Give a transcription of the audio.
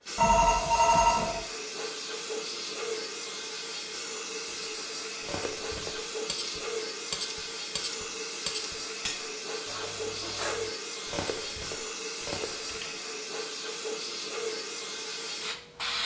(no speech)